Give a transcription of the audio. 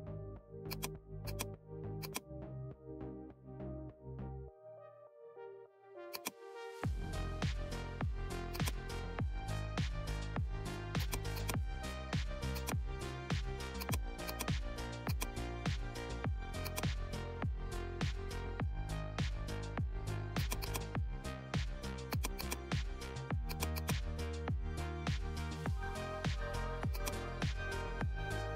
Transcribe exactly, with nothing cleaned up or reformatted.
(no speech)